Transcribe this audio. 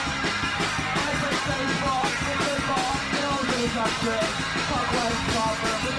(no speech)